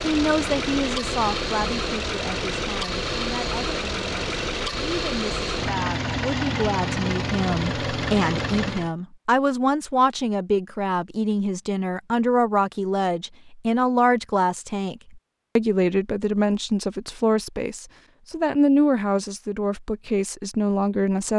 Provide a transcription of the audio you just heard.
He knows that he is a soft, flabby creature at this time, and that other animals, even Mrs. Crab, would be glad to meet him and eat him. I was once watching a big crab eating his dinner under a rocky ledge in a large glass tank, regulated by the dimensions of its floor space, so that in the newer houses the dwarf bookcase is no longer a necessity.